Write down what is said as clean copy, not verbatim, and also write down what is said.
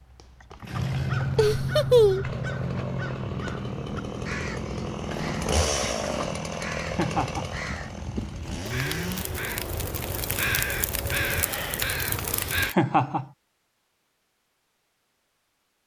(no speech)